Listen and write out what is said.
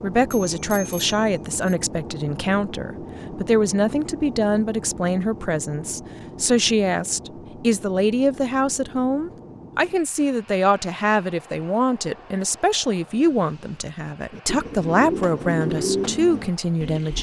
Rebecca was a trifle shy at this unexpected encounter, but there was nothing to be done but explain her presence, so she asked, "Is the lady of the house at home? I can see that they ought to have it if they want it, and especially if you want them to have it. Tuck the lap robe round us, too," continued Imogen.